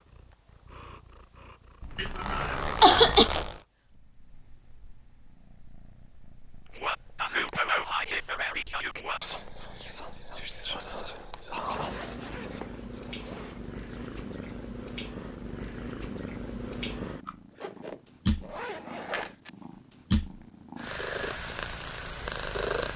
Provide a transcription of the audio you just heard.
(no speech)